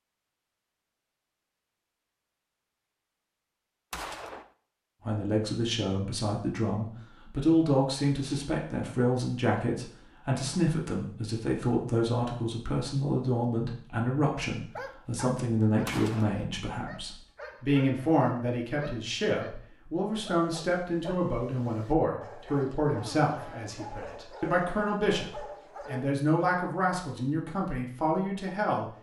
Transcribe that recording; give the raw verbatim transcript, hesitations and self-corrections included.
when the legs of the show beside the drum, but all dogs seem to suspect their frills and jackets and to sniff at them as if they thought those articles of personal adornment and eruption are something in the nature of mange, perhaps. Being informed that he kept his ship, Wolverstone stepped into a boat and went aboard to report himself, as he put it, by Colonel Bishop, and there's no lack of rascals in your company follow you to hell